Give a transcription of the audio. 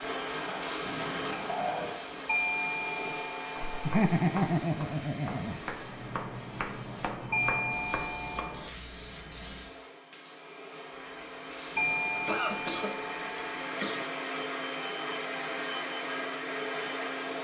(no speech)